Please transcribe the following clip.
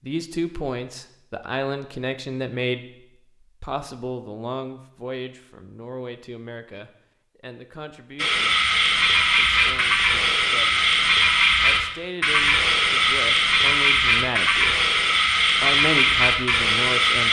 These 2 points, the island connection that made possible the long voyage from Norway to America, and the contribution as stated in the book only dramatically, are many copies of Norse